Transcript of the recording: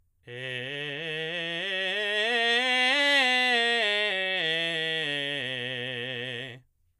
(no speech)